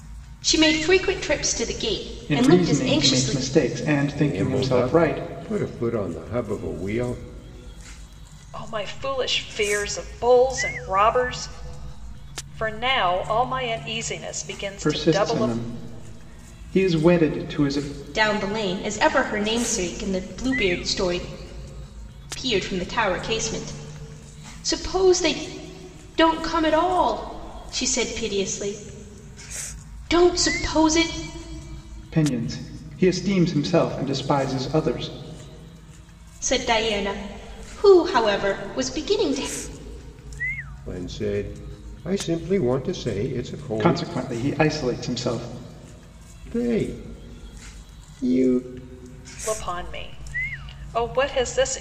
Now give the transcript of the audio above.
She made frequent trips to the gate and looked as anxiously. Mistakes and thinking himself right. Put a foot on the hub of a wheel. All my foolish fears of bulls and robbers. For now, all my uneasiness begins to double up. He is wedded to his... Down the lane, as ever her namesake in the Bluebeard story peered from the tower casement. Suppose they don't come at all, she said piteously. Don't suppose it. Opinions. He esteems himself and despises others, said Diana, who, however, was beginning to... Glenn said, I simply want to say it's a cold... Consequently, he isolates himself. Hey, you... Upon me. Oh, what has this